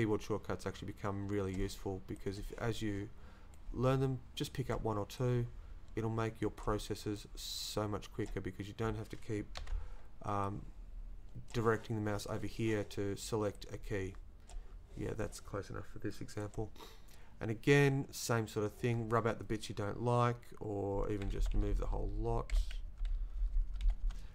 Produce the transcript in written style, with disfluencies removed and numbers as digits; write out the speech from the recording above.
keyboard shortcuts actually become really useful, because as you learn them, just pick up one or two. It'll make your processes so much quicker, because you don't have to keep directing the mouse over here to select a key. Yeah, that's close enough for this example. And again, same sort of thing, rub out the bits you don't like, or even just move the whole lot.